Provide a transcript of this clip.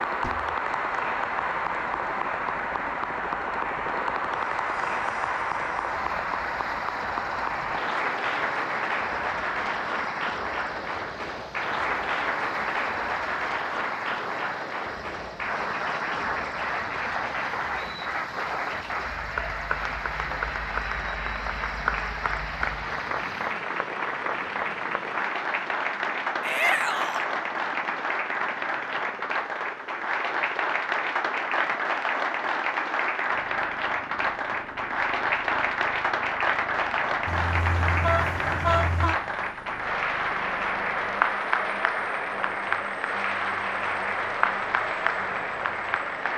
(no speech)